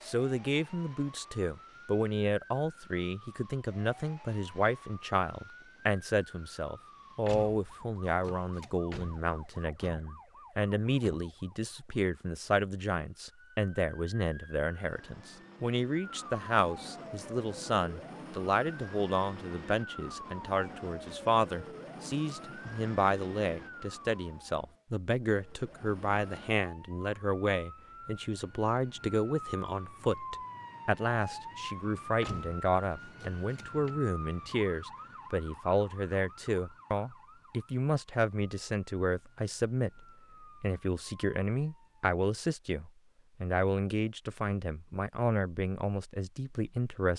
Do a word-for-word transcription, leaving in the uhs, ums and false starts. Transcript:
So they gave him the boots too, but when he had all three, he could think of nothing but his wife and child, and said to himself, "Oh, if only I were on the Golden Mountain again." And immediately he disappeared from the sight of the giants, and there was an end of their inheritance. When he reached the house, his little son, delighted to hold on to the benches and tottered towards his father, seized him by the leg to steady himself. The beggar took her by the hand and led her away, and she was obliged to go with him on foot. At last she grew frightened and got up, and went to her room in tears, but he followed her there too. "Oh, if you must have me descend to earth, I submit, and if you will seek your enemy, I will assist you, and I will engage to find him, my honor being almost as deeply interested